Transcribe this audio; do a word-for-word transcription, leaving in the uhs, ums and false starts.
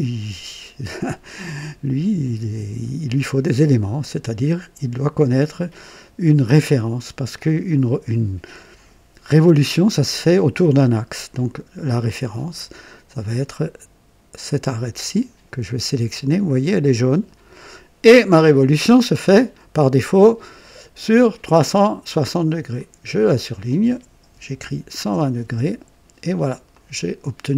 il, lui, il, est, il lui faut des éléments, c'est-à-dire il doit connaître une référence, parce qu'une une révolution, ça se fait autour d'un axe. Donc la référence, ça va être cette arête-ci, que je vais sélectionner, vous voyez, elle est jaune. Et ma révolution se fait par défaut sur trois cent soixante degrés. Je la surligne, j'écris cent vingt degrés, et voilà, j'ai obtenu